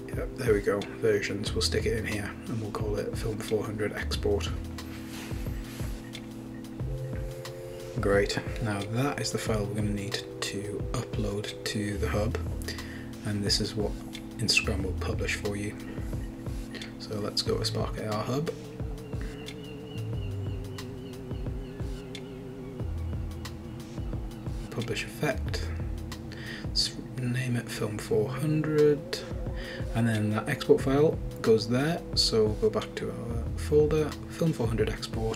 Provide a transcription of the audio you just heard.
Yep, there we go, versions. We'll stick it in here and we'll call it Film 400 Export. Great, now that is the file we're going to need to upload to the hub, and this is what Instagram will publish for you. So let's go to Spark AR Hub. Publish effect. Let's name it Film 400, and then that export file goes there. So go back to our folder, Film 400 Export.